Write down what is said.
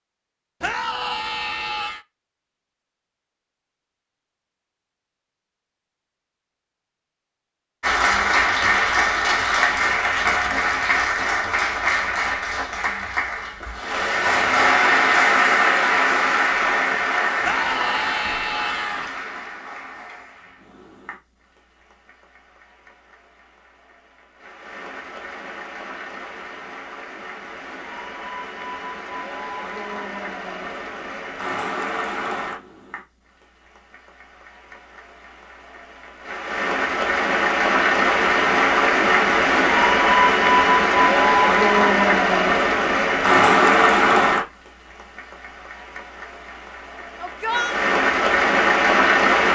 Oh, God!